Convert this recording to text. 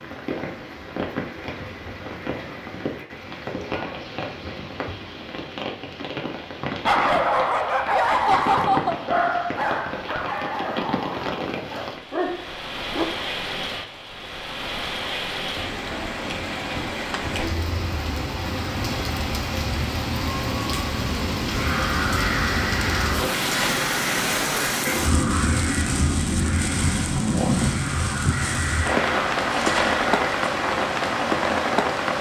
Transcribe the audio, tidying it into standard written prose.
(no speech)